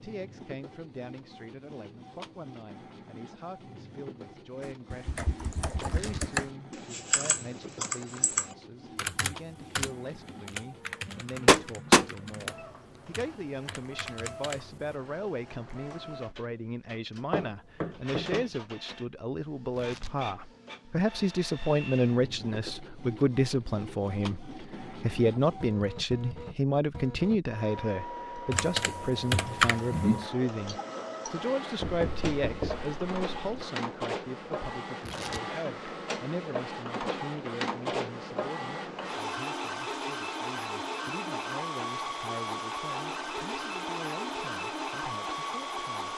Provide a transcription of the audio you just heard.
TX came from Downing Street at 11 o'clock one night, and his heart was filled with joy and gratitude. Very soon, his quiet nature for pleasing forces, he began to feel less gloomy, and then he talked still more. He gave the young commissioner advice about a railway company which was operating in Asia Minor, and the shares of which stood a little below par. Perhaps his disappointment and wretchedness were good discipline for him. If he had not been wretched, he might have continued to hate her, but just at present found her a bit soothing. Sir George described TX as the most wholesome corrective a public official could have, and never missed an opportunity of meeting his subordinate, as he said, for this reason. He did not know when Mr. Carroll would return, and this would be a long time, and perhaps a short time.